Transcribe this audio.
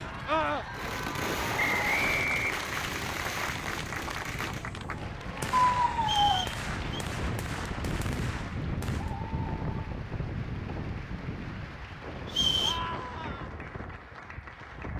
(no speech)